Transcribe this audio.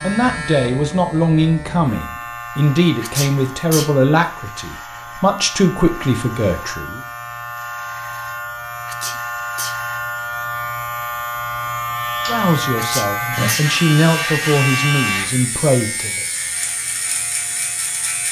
And that day was not long in coming. Indeed, it came with terrible alacrity, much too quickly for Gertrude. Rouse yourself, and she knelt before his knees and prayed to him.